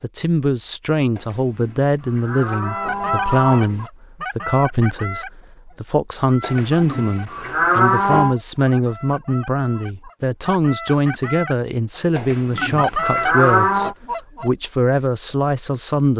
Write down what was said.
The timbers strain to hold the dead and the living, the ploughmen, the carpenters, the fox-hunting gentlemen, and the farmers smelling of mutton brandy. Their tongues join together in syllabing the sharp-cut words, which forever slice asunder